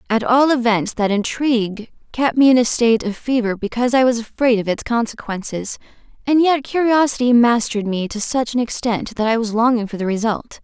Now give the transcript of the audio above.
At all events, that intrigue kept me in a state of fever because I was afraid of its consequences, and yet curiosity mastered me to such an extent that I was longing for the result.